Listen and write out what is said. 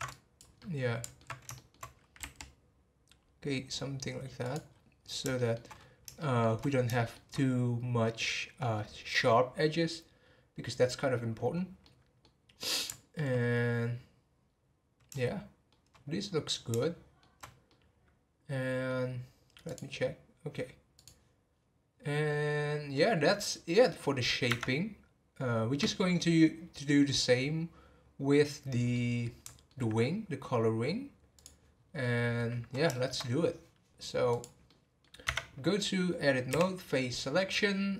Yeah. Okay, something like that, so that we don't have too much sharp edges, because that's kind of important. And yeah, this looks good. And let me check. Okay. And yeah, that's it for the shaping. We're just going to do the same with the wing, the color wing. And yeah, let's do it. So go to edit mode, face selection,